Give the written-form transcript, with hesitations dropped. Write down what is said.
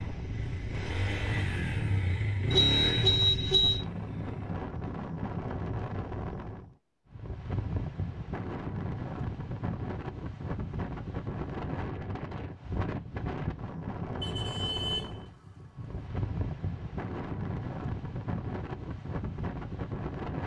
(no speech)